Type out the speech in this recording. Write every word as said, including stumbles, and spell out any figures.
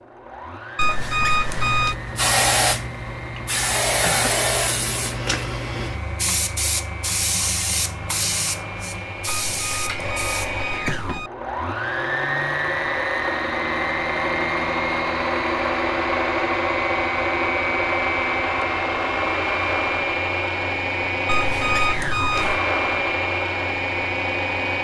(no speech)